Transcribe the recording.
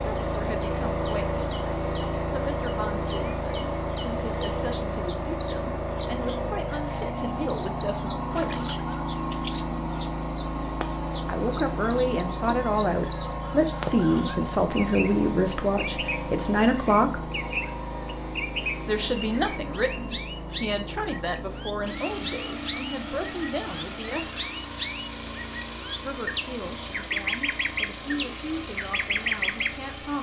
sort of become waves. So Mr. Van Tuysen, since his accession to the dukedom, and was quite unfit to deal with Desmond Fleming. I woke up early and thought it all out. Let's see, consulting her wee wristwatch. It's 9 o'clock. There should be nothing written. He had tried that before in old days and had broken down with the effort. Herbert Hale should have done, but if he refuses offer now, he can't promise.